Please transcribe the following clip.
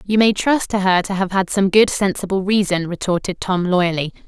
"You may trust her to have had some good sensible reason," retorted Tom loyally.